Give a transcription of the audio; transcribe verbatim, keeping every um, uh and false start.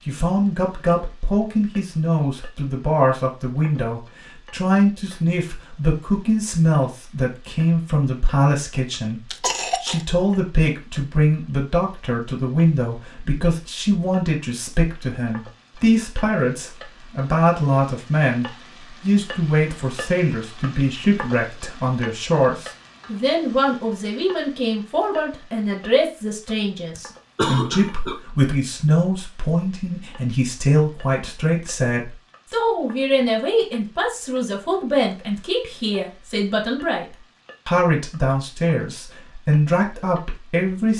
You found Gub Gub poking his nose through the bars of the window, trying to sniff the cooking smells that came from the palace kitchen. She told the pig to bring the doctor to the window because she wanted to speak to him. These pirates, a bad lot of men, used to wait for sailors to be shipwrecked on their shores. Then one of the women came forward and addressed the strangers. And Jip, with his nose pointing and his tail quite straight, said, "So we ran away and passed through the fog bank and came here," said Button Bright. Hurried downstairs and dragged up every